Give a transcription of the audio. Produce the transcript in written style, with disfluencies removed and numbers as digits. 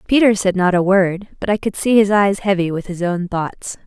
Peter said not a word, but I could see his eyes heavy with his own thoughts.